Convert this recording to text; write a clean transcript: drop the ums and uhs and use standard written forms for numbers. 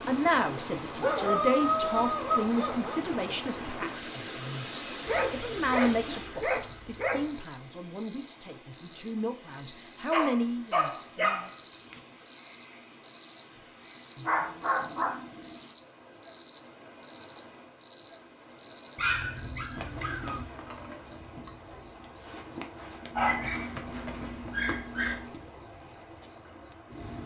And now, said the teacher, the day's task brings consideration of practical means. If a man makes a profit of £15 on 1 week's taken from 2 milk rounds, how many